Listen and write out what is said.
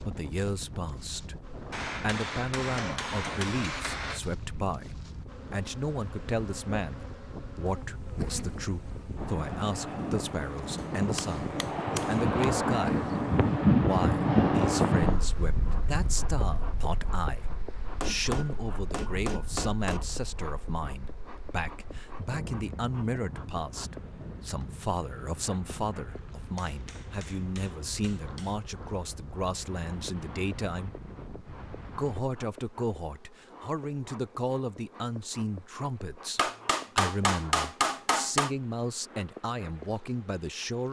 But the years passed, and the panorama of beliefs swept by, and no one could tell this man what was the truth. So I asked the sparrows and the sun and the grey sky why these friends wept. That star, thought I, shone over the grave of some ancestor of mine, back in the unmirrored past, some father of mine. Have you never seen them march across the grasslands in the daytime? Cohort after cohort, hurrying to the call of the unseen trumpets. I remember singing mouse, and I am walking by the shore